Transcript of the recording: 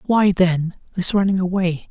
Why then this running away?